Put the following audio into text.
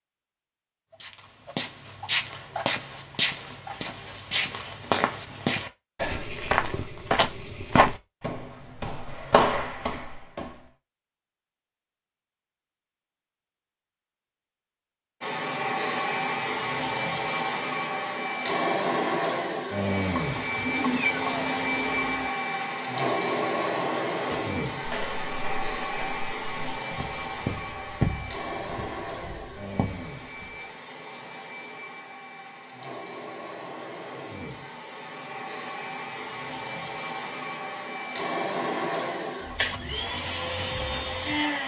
(no speech)